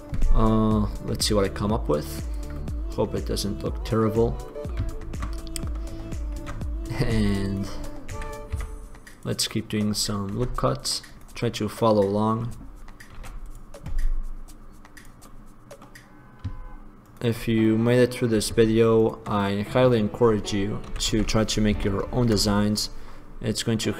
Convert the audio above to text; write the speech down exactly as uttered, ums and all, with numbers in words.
Uh, let's see what I come up with. Hope it doesn't look terrible. And let's keep doing some loop cuts. Try to follow along. If you made it through this video, I highly encourage you to try to make your own designs. It's going to